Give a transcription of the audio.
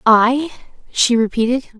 I? She repeated.